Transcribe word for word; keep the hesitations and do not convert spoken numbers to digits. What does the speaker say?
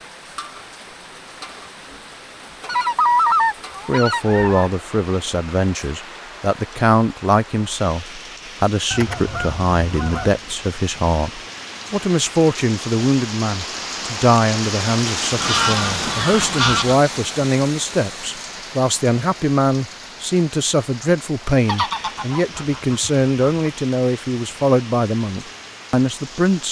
Three or four rather frivolous adventures that the Count, like himself, had a secret to hide in the depths of his heart. What a misfortune for the wounded man to die under the hands of such a foe. The host and his wife were standing on the steps, whilst the unhappy man seemed to suffer dreadful pain, and yet to be concerned only to know if he was followed by the monk, minus the prince.